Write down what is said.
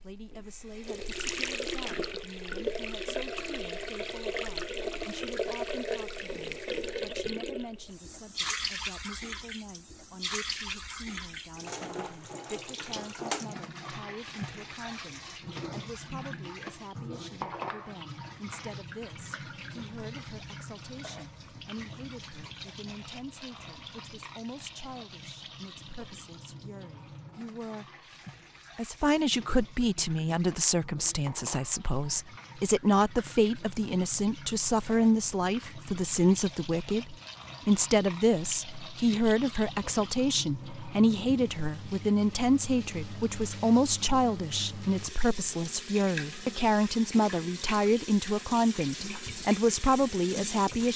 Lady Eversley had a particular regard for the man who had so true and faithful a heart, and she would often talk to him, but she never mentioned the subject of that miserable night on which she had seen her down at Meryton. Victor Carrington's mother retired into a convent, and was probably as happy as she had ever been. Instead of this, he heard of her exaltation, and he hated her with an intense hatred which was almost childish in its purposeless fury. You were as fine as you could be to me under the circumstances, I suppose. Is it not the fate of the innocent to suffer in this life for the sins of the wicked? Instead of this, he heard of her exaltation, and he hated her with an intense hatred which was almost childish in its purposeless fury. Carrington's mother retired into a convent, and was probably as happy as